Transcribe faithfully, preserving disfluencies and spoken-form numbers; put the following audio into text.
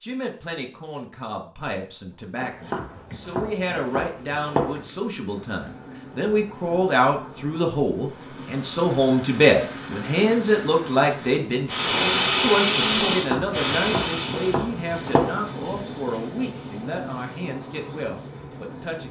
Jim had plenty corncob pipes and tobacco, so we had a right down good sociable time. Then we crawled out through the hole and so home to bed, with hands that looked like they'd been to us to put in another night this way we'd have to knock off for a week and let our hands get well, but touch